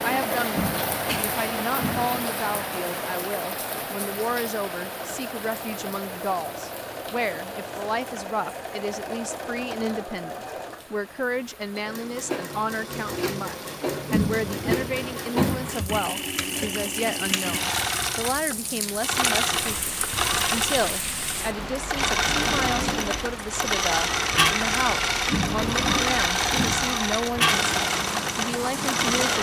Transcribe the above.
I have done with it. If I do not fall in the battlefield, I will, when the war is over, seek a refuge among the Gauls, where, if the life is rough, it is at least free and independent, where courage and manliness and honor count for much, and where the enervating influence of wealth is as yet unknown. The latter became less and less frequent, until, at a distance of 2 miles from the foot of the citadel, in the house, on looking around, he received no one in sight, to be likely to move